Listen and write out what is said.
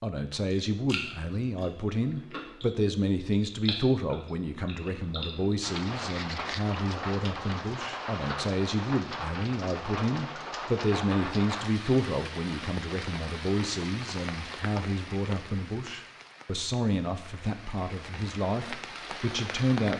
I don't say as you would, Hayley, I put in, but there's many things to be thought of when you come to reckon what a boy sees and how he's brought up in the bush. I don't say as you would, Hayley, I put in, but there's many things to be thought of when you come to reckon what a boy sees and how he's brought up in the bush. I was sorry enough for that part of his life, which had turned out